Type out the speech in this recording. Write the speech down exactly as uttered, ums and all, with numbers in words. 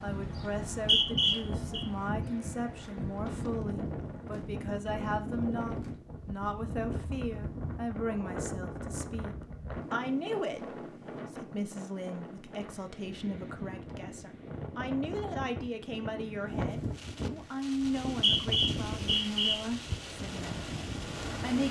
I would press out the juice of my conception more fully, but because I have them not, not without fear, I bring myself to speak. I knew it, said Missus Lynde with exultation of a correct guesser. I knew that idea came out of your head. Oh, I know I'm a great traveler, Marilla, said Mary. I make